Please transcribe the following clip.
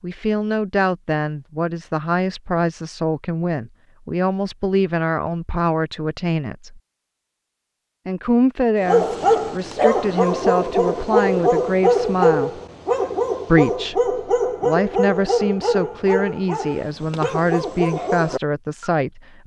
We feel no doubt, then, what is the highest prize the soul can win. We almost believe in our own power to attain it. And Kumfeder restricted himself to replying with a grave smile, "Breach. Life never seems so clear and easy as when the heart is beating faster at the sight